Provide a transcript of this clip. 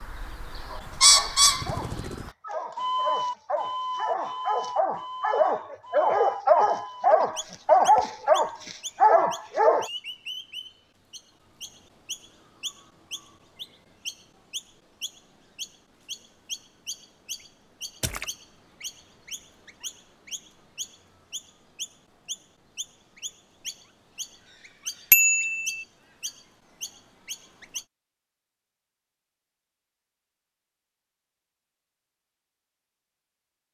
(no speech)